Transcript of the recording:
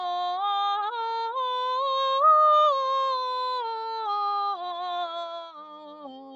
(no speech)